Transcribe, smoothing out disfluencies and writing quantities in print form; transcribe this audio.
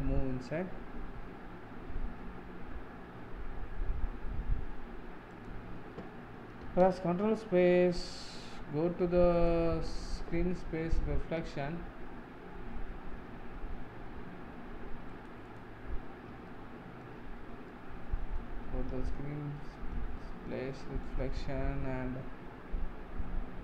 move inside. Press Control space, go to the screen space reflection. Go to the screen space reflection and